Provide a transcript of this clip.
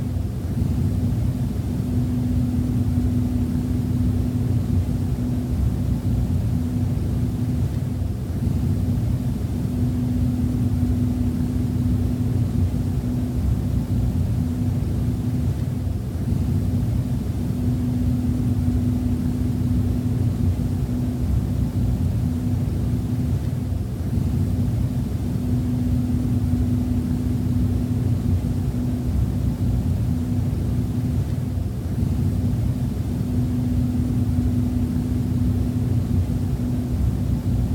(no speech)